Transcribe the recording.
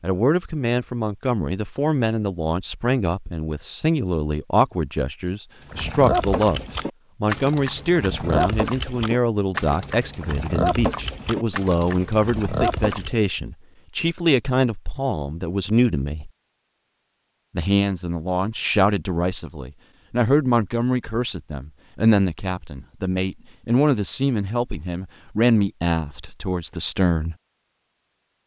At a word of command from Montgomery, the 4 men in the launch sprang up and with singularly awkward gestures struck the lugs. Montgomery steered us round and into a narrow little dock excavated in the beach. It was low and covered with thick vegetation, chiefly a kind of palm that was new to me. The hands in the launch shouted derisively, and I heard Montgomery curse at them, and then the captain, the mate, and one of the seamen helping him ran me aft towards the stern.